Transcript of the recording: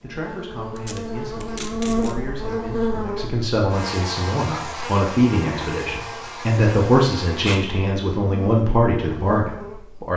The trappers comprehended instantly that the warriors had been to the Mexican settlements in Sonora on a thieving expedition, and that the horses had changed hands with only one party to the bargain.